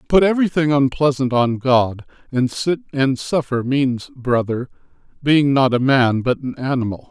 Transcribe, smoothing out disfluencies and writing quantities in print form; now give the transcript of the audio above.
Put everything unpleasant on God, and sit and suffer means, brother, being not a man but an animal.